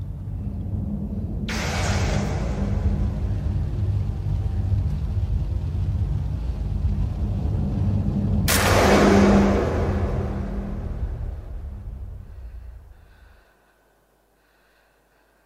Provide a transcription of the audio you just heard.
(no speech)